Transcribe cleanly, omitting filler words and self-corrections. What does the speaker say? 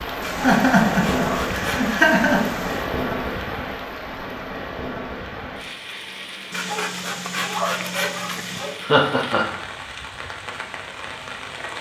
(no speech)